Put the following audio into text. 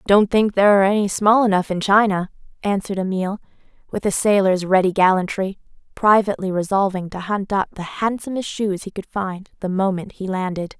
Don't think there are any small enough in China, answered Emile, with a sailor's ready gallantry, privately resolving to hunt up the handsomest shoes he could find the moment he landed.